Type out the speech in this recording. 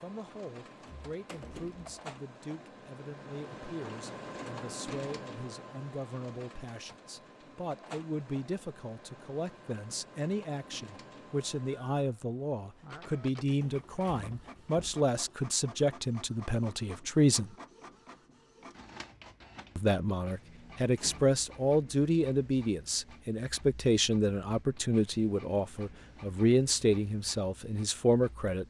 From the whole, great imprudence of the Duke evidently appears in the sway of his ungovernable passions. But it would be difficult to collect thence any action which in the eye of the law could be deemed a crime, much less could subject him to the penalty of treason. That monarch had expressed all duty and obedience in expectation that an opportunity would offer of reinstating himself in his former credit